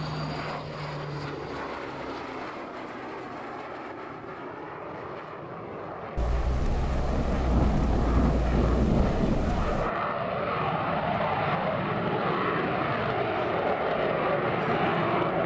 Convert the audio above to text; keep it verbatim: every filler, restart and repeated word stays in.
(no speech)